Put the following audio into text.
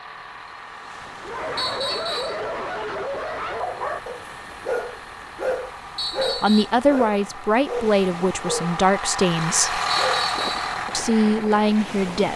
On the otherwise bright blade of which were some dark stains. See, lying here dead.